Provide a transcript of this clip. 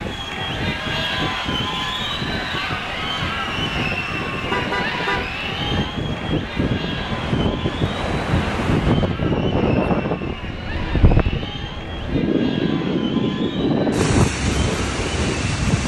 (no speech)